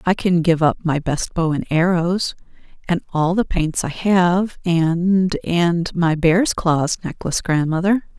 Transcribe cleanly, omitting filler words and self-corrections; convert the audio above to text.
I can give up my best bow and arrows and all the paints I have and my bear's claws necklace, grandmother.